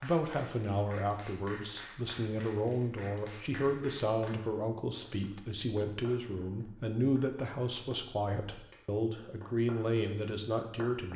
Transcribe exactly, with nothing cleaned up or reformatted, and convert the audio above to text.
About half an hour afterwards, listening at her own door, she heard the sound of her uncle's feet as he went to his room, and knew that the house was quiet. A green lane that is not dear to